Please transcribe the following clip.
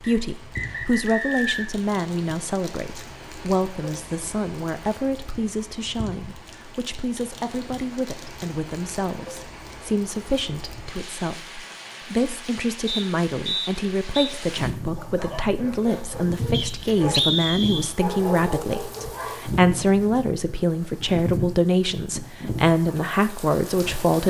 Beauty, whose revelation to man we now celebrate, welcomes the sun wherever it pleases to shine, which pleases everybody with it and with themselves, seems sufficient to itself. This interested him mightily, and he replaced the checkbook with the tightened lips and the fixed gaze of a man who was thinking rapidly, answering letters appealing for charitable donations, and in the hack words which fall to